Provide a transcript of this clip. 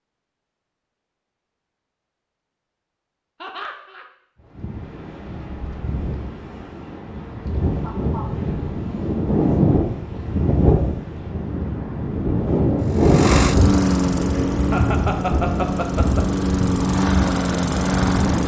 (no speech)